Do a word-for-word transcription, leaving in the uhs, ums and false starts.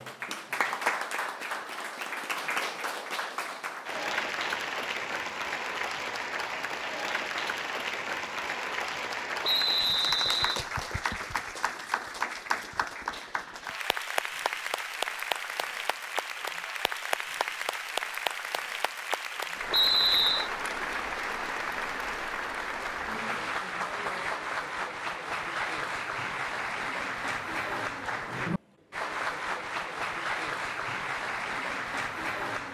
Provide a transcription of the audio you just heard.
(no speech)